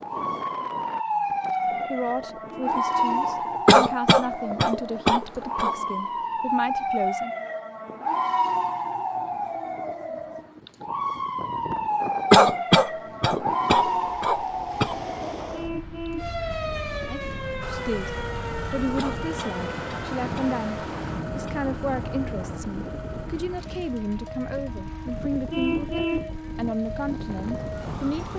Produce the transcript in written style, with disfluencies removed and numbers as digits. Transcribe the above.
Rod, with his tools, can cast nothing into the heat but the pigskin, with mighty blows. She did. What you would have disliked, she left undone. This kind of work interests me. Could you not cable him to come over and bring the things with him? And on the continent, the need for